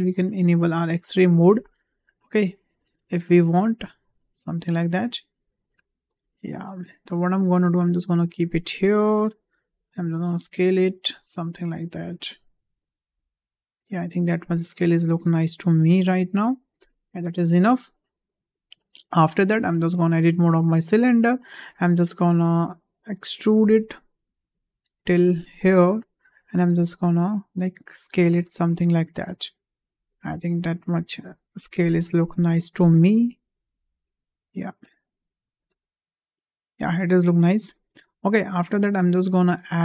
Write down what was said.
we can enable our X-ray mode. Okay, if we want something like that. Yeah, so what I'm going to do, I'm just going to keep it here. I'm going to scale it something like that. Yeah, I think that much scale is looking nice to me right now, and that is enough. After that, I'm just going to edit mode of my cylinder. I'm just going to extrude it till here, and I'm just going to like scale it something like that. I think that much scale is look nice to me. Yeah, it does look nice. Okay, after that, I'm just going to add